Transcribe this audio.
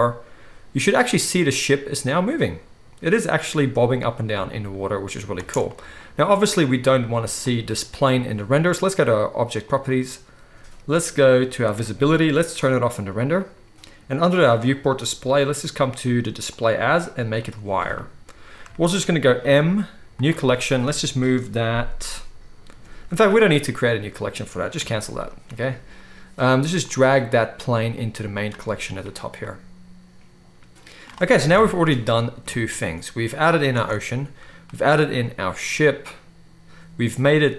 you should actually see the ship is now moving. It is actually bobbing up and down in the water, which is really cool. Now, obviously, we don't want to see this plane in the render, so let's go to our object properties. Let's go to our visibility. Let's turn it off in the render. And under our viewport display, let's just come to the display as and make it wire. We're also just going to go M, new collection. Let's just move that. In fact, we don't need to create a new collection for that. Just cancel that, okay? Let's just drag that plane into the main collection at the top here. Okay, so now we've already done two things. We've added in our ocean, we've added in our ship, we've made it